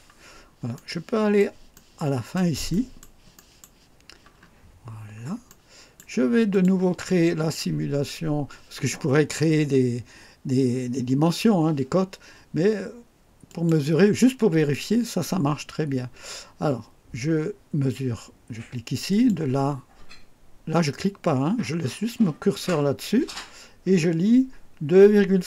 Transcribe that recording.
Voilà, je peux aller à la fin ici. Voilà. Je vais de nouveau créer la simulation, parce que je pourrais créer des dimensions, hein, des cotes, mais pour mesurer, juste pour vérifier, ça marche très bien. Alors, je mesure, je clique ici, de là, je clique pas, hein, je laisse juste mon curseur là-dessus, et je lis 2,5